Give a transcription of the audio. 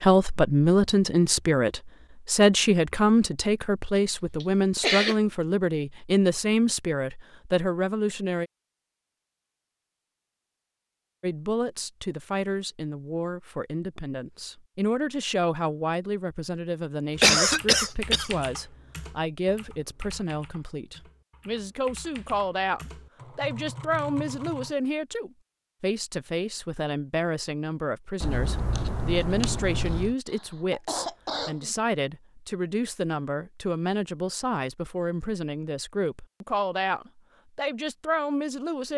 health but militant in spirit, said she had come to take her place with the women struggling for liberty in the same spirit that her revolutionary bullets to the fighters in the war for independence. In order to show how widely representative of the nation this group of pickets was, I give its personnel complete. Mrs. Kosu called out, "They've just thrown Mrs. Lewis in here too." Face to face with an embarrassing number of prisoners, the administration used its wits and decided to reduce the number to a manageable size before imprisoning this group. Called out, "They've just thrown Mrs. Lewis in."